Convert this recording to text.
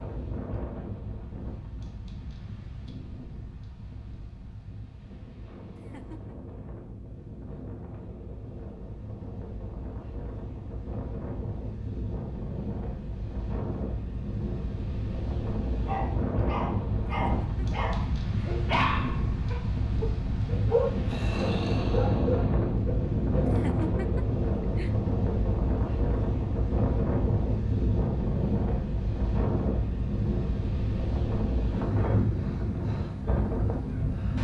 (no speech)